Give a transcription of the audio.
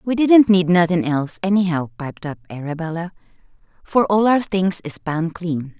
"We didn't need nothing else anyhow," piped up Arabella, "for all our things is span clean."